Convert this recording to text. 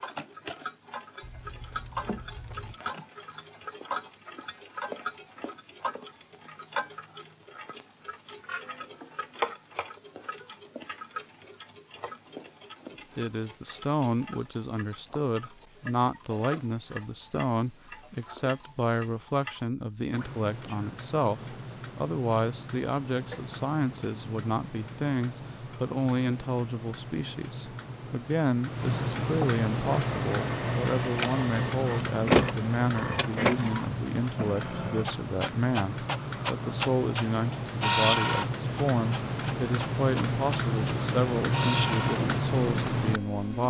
It is the stone which is understood, not the likeness of the stone, except by a reflection of the intellect on itself. Otherwise, the objects of sciences would not be things, but only intelligible species. Again, this is clearly impossible, whatever one may hold as to the manner of the union of the intellect to this or that man. That the soul is united to the body as its form, it is quite impossible for several essentially different souls to be in one body.